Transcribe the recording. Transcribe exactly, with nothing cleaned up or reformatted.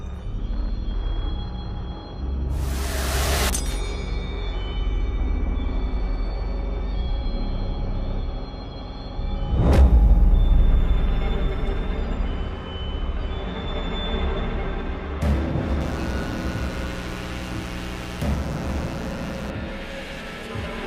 (no speech)